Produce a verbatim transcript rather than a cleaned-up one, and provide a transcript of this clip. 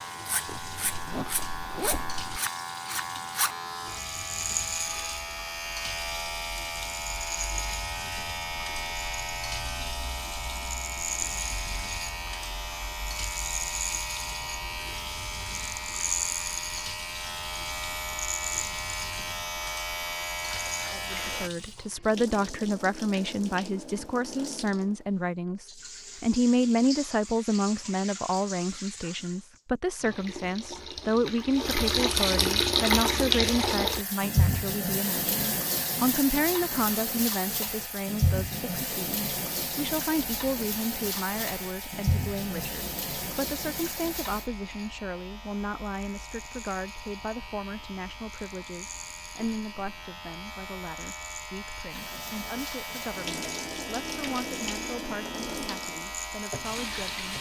To spread the doctrine of Reformation by his discourses, sermons, and writings, and he made many disciples amongst men of all ranks and stations. But this circumstance, though it weakened the papal authority, had not so great an effect as might naturally be imagined. On comparing the conduct and events of this reign with those of the preceding, we shall find equal reason to admire Edward and to blame Richard. But the circumstance of opposition surely will not lie in the strict regard paid by the former to national privileges, and the neglect of them by the latter, weak prince, and unfit for government, less for want of natural parts and capacity than of solid judgment